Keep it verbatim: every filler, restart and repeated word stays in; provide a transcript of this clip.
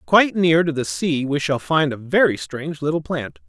Quite near to the sea we shall find a very strange little plant.